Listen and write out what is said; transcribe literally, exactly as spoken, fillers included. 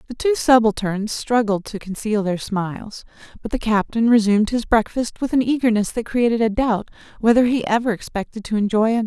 The two subalterns struggled to conceal their smiles, but the captain resumed his breakfast with an eagerness that created a doubt whether he ever expected to enjoy